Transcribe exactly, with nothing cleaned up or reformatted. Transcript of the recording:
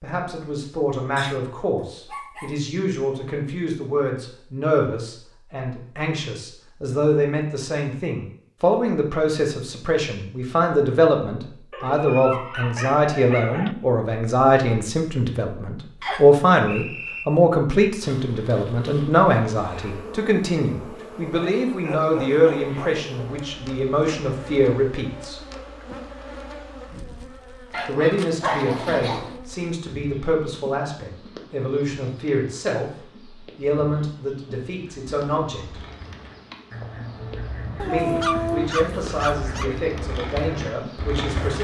Perhaps it was thought a matter of course. It is usual to confuse the words nervous and anxious as though they meant the same thing. Following the process of suppression, we find the development either of anxiety alone or of anxiety and symptom development, or finally, a more complete symptom development and no anxiety. To continue, we believe we know the early impression which the emotion of fear repeats. The readiness to be afraid seems to be the purposeful aspect, evolution of fear itself, the element that defeats its own object. Meaning, which emphasizes the effects of a danger which is persistent.